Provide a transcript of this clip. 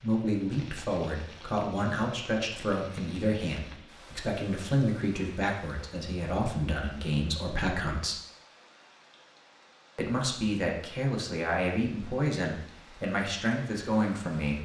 Mowgli leaped forward, caught one outstretched throat in either hand, expecting to fling the creatures backwards as he had often done in games or pack hunts. It must be that carelessly I have eaten poison, and my strength is going from me.